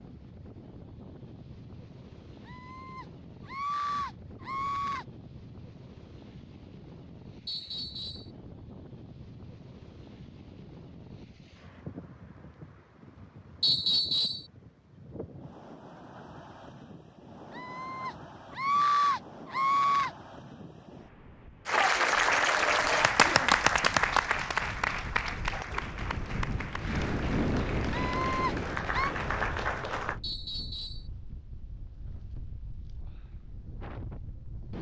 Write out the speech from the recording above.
(no speech)